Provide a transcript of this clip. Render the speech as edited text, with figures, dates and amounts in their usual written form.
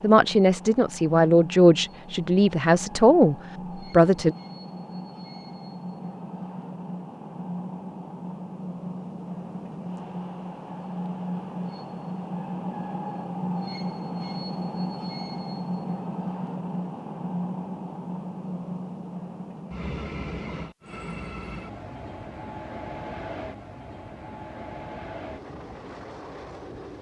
The Marchioness did not see why Lord George should leave the house at all. Brotherton